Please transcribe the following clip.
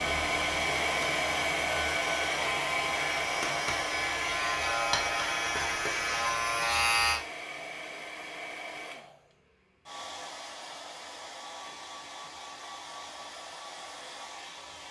(no speech)